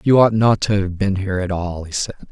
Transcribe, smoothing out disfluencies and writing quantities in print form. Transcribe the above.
"You ought not to have been here at all," he said.